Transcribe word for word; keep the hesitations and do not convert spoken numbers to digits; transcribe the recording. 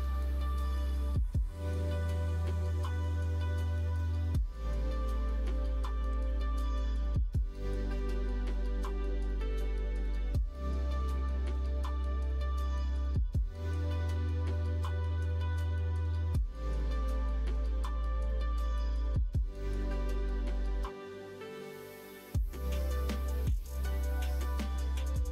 (no speech)